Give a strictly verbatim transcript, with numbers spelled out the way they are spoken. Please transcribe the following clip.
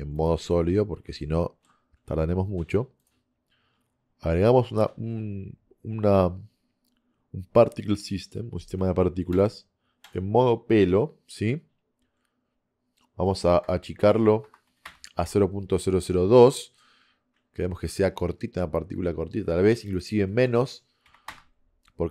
en modo sólido, porque si no tardaremos mucho. Agregamos una, un, una, un particle system, un sistema de partículas en modo pelo, ¿sí? Vamos a achicarlo a cero punto cero cero dos. Queremos que sea cortita, una partícula cortita, tal vez inclusive menos, porque